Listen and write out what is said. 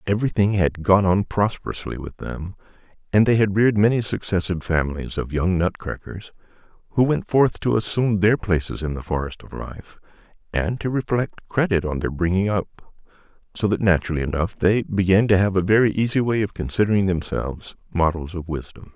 Everything had gone on prosperously with them, and they had reared many successive families of young nutcrackers, who went forth to assume their places in the forest of life, and to reflect credit on their bringing up, so that naturally enough they began to have a very easy way of considering themselves models of wisdom.